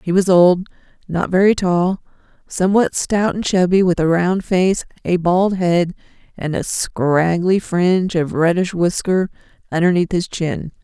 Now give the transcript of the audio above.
He was old, not very tall, somewhat stout and chubby, with a round face, a bald head, and a scraggly fringe of reddish whisker underneath his chin.